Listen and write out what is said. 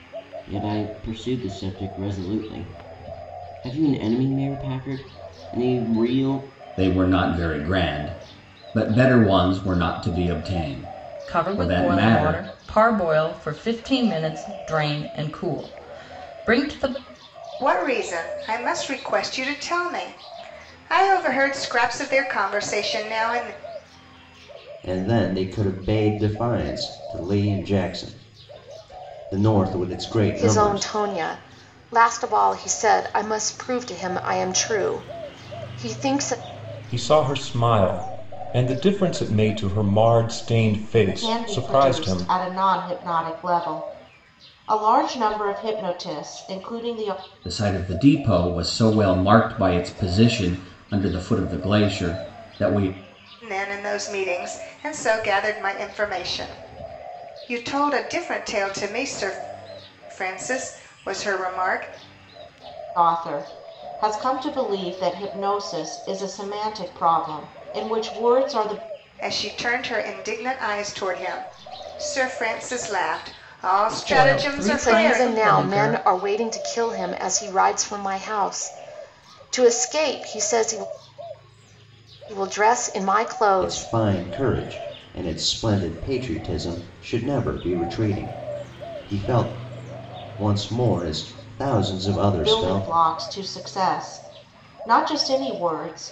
Yet I pursued the subject resolutely. Have you an enemy, Mayor Packard? Any real... They were not very grand, but better ones were not to be obtained. Cover with boiling water, parboil for 15 minutes, drain, and cool. Bring to the... What reason? I must request you to tell me. I overheard scraps of their conversation now and... And then they could have bade defiance to Lee and Jackson. The North with its great numbers. His own Tonya. Last of all, he said, I must prove to him I am true. He thinks that... He saw her smile, and the difference it made to her marred, stained face surprised him. At a non-hypnotic level. A large number of hypnotists, including the site of the depot was so well marked by its position under the foot of the glacier that we... men in those meetings, and so gathered my information. You told a different tale to me, Sir Francis, was her remark. Author has come to believe that hypnosis is a semantic problem, in which words are the... As she turned her indignant eyes toward him, Sir Francis laughed. All stratagems are fair. So even now, men are waiting to kill him as he rides from my house. To escape, he says he will dress in my clothes. Its fine courage and its splendid patriotism should never be retreating. He felt once more as thousands of others felt. Building blocks to success. Not just any words,